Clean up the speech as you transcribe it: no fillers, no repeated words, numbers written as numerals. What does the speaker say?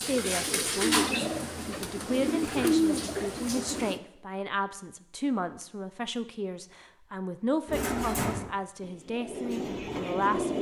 Sirius's language, with the declared intention of recruiting his strength by an absence of 2 months from official cares, and with no fixed purpose as to his destiny in the last